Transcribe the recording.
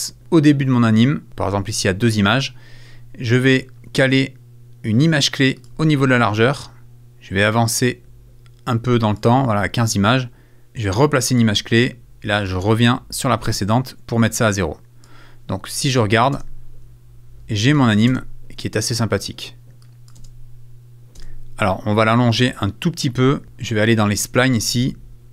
au début de mon anime. Par exemple, ici, il y a 2 images. Je vais caler une image clé au niveau de la largeur. Je vais avancer un peu dans le temps, voilà, 15 images. Je vais replacer une image clé. Et là, je reviens sur la précédente pour mettre ça à 0. Donc, si je regarde, j'ai mon anime qui est assez sympathique. Alors, on va l'allonger un tout petit peu. Je vais aller dans les splines ici.